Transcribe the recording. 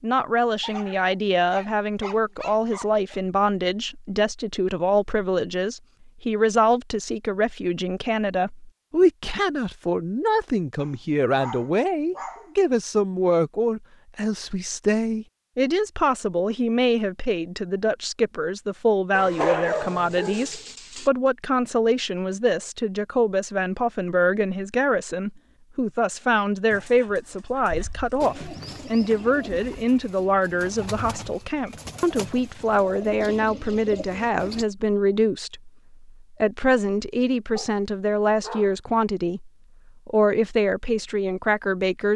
Not relishing the idea of having to work all his life in bondage, destitute of all privileges, he resolved to seek a refuge in Canada. "We cannot for nothing come here and away. Give us some work, or else we stay." It is possible he may have paid to the Dutch skippers the full value of their commodities, but what consolation was this to Jacobus van Poffenburgh and his garrison, who thus found their favorite supplies cut off and diverted into the larders of the hostile camp. The amount of wheat flour they are now permitted to have has been reduced. At present, 80% of their last year's quantity, or if they are pastry and cracker bakers,